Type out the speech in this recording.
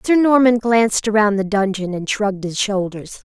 Sir Norman glanced around the dungeon and shrugged his shoulders.